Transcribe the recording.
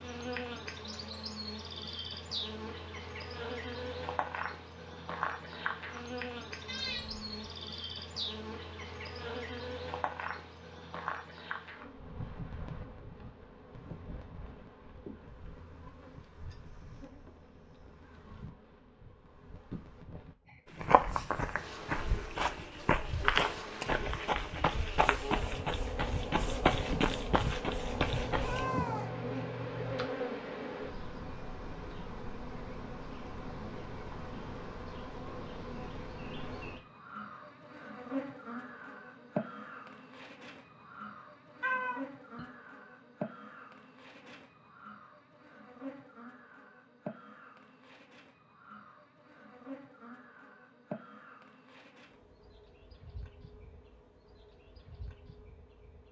(no speech)